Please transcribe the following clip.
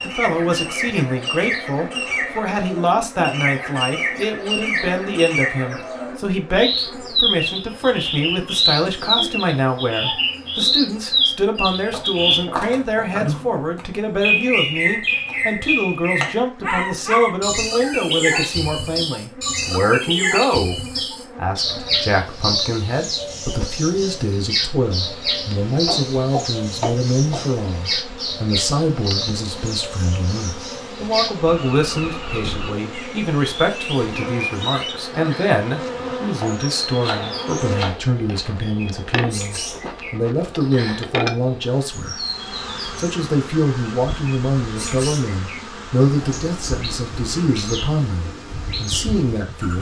The fellow was exceedingly grateful, for had he lost that 9th life, it would have been the end of him. So he begged permission to furnish me with the stylish costume I now wear. The students stood upon their stools and craned their heads forward to get a better view of me, and 2 little girls jumped upon the sill of an open window where they could see more plainly. "Where can you go?" asked Jack Pumpkinhead. "But the furious days of toil and the nights of wild dreams made amends for all, and the cyborg was his best friend on earth." The Wogglebug listened patiently, even respectfully, to these remarks, and then resumed his story. Oppenheim turned to his companions appealingly, and they left the room to find lunch elsewhere. Such as they feel who, walking among their fellow men, know that the death sentence of disease is upon them, and seeing that fear,